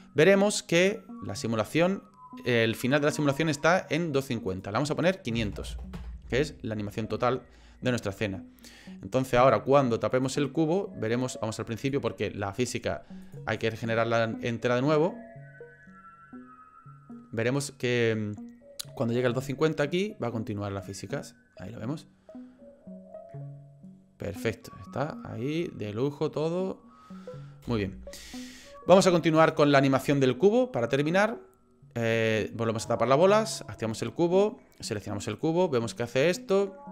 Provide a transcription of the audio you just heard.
veremos que la simulación, el final de la simulación está en 250. Le vamos a poner 500, que es la animación total de nuestra escena. Entonces ahora cuando tapemos el cubo, veremos, vamos al principio porque la física hay que generarla entera de nuevo. Veremos que cuando llegue al 250 aquí va a continuar las físicas. Ahí lo vemos. Perfecto, está ahí de lujo todo. Muy bien. Vamos a continuar con la animación del cubo para terminar. Volvemos a tapar las bolas, activamos el cubo, seleccionamos el cubo, vemos que hace esto.